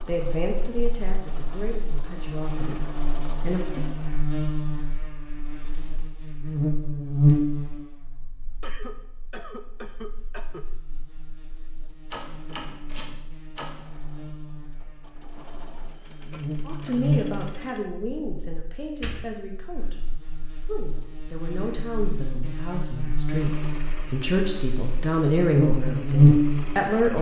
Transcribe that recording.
They advanced to the attack with the greatest impetuosity, and a few... talked to me about having wings and a painted feathery coat. There were no towns, though, with houses and streets, and church steeples domineering over everything. Rattler